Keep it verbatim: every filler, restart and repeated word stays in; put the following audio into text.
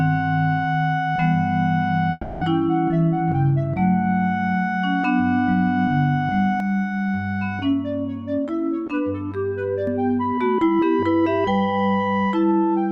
(no speech)